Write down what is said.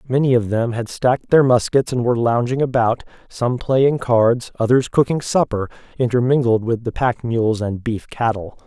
Many of them had stacked their muskets and were lounging about, some playing cards, others cooking supper, intermingled with the pack mules and beef cattle.